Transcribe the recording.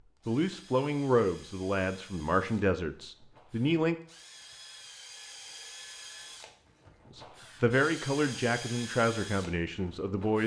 The loose flowing robes of the lads from the Martian deserts. The knee-length, the vari-colored jacket and trouser combinations of the boys